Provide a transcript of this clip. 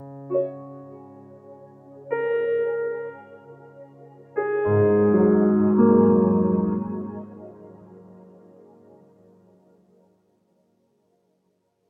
(no speech)